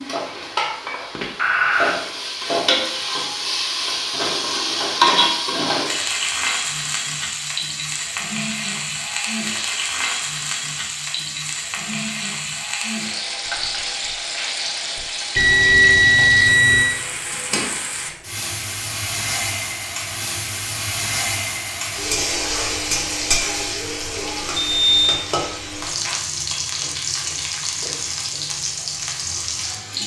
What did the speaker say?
(no speech)